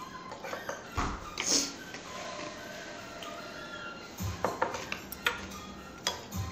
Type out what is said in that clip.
(no speech)